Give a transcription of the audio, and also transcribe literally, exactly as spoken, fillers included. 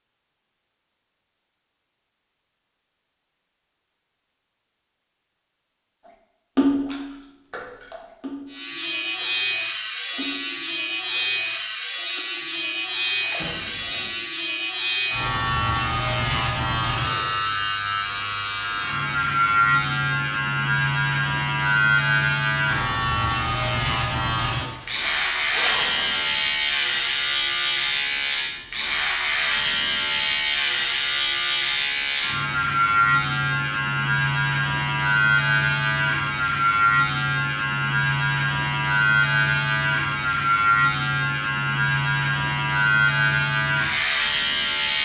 (no speech)